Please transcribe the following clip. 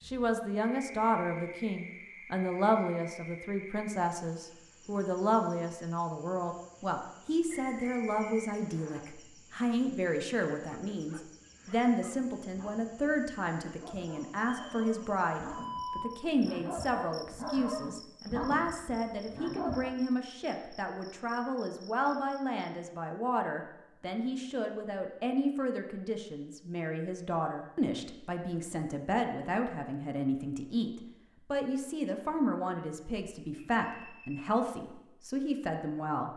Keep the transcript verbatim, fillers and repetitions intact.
She was the youngest daughter of the king, and the loveliest of the three princesses, who were the loveliest in all the world. Well, he said their love was idyllic. I ain't very sure what that means. Then the simpleton went a third time to the king and asked for his bride. But the king made several excuses, and at last said that if he could bring him a ship that would travel as well by land as by water, then he should, without any further conditions, marry his daughter. Finished by being sent to bed without having had anything to eat. But you see, the farmer wanted his pigs to be fat and healthy, so he fed them well.